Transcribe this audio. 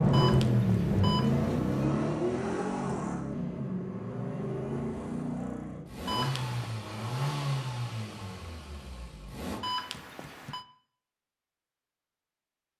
(no speech)